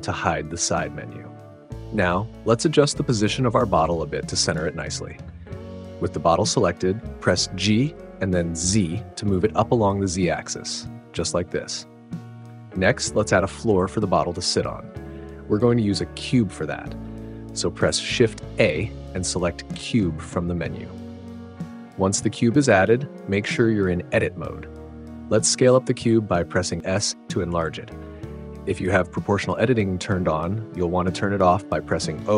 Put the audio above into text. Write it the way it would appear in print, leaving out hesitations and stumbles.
to hide the side menu. Now, let's adjust the position of our bottle a bit to center it nicely. With the bottle selected, press G and then Z to move it up along the Z-axis, just like this. Next, let's add a floor for the bottle to sit on. We're going to use a cube for that. So press Shift-A and select Cube from the menu. Once the cube is added, make sure you're in Edit mode. Let's scale up the cube by pressing S to enlarge it. If you have proportional editing turned on, you'll want to turn it off by pressing O